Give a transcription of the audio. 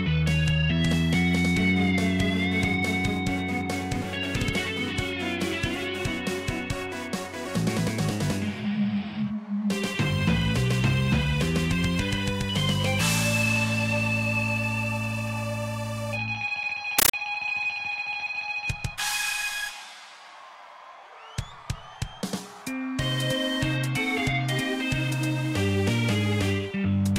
(no speech)